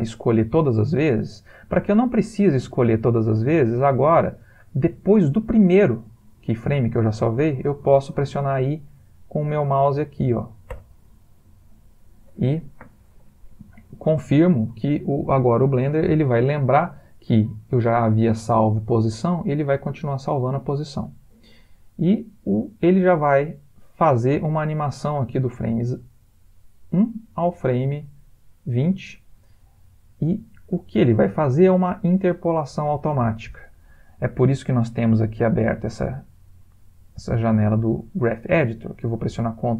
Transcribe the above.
escolher todas as vezes, para que eu não precise escolher todas as vezes, agora, depois do primeiro keyframe que eu já salvei, eu posso pressionar aí com o meu mouse aqui, ó. E confirmo que agora o Blender ele vai lembrar que eu já havia salvo posição, ele vai continuar salvando a posição. E ele já vai fazer uma animação aqui do frame 1 ao frame 20. E o que ele vai fazer é uma interpolação automática. É por isso que nós temos aqui aberta essa janela do Graph Editor, que eu vou pressionar Ctrl